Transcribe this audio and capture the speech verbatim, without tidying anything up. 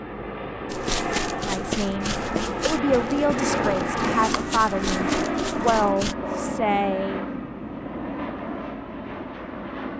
nineteen. It would be a real disgrace to have a father named, well, say...